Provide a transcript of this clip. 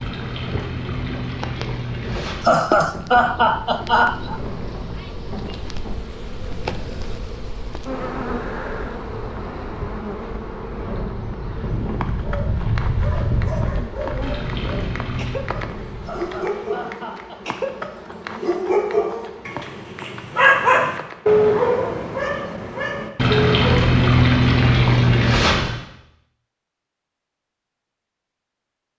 (no speech)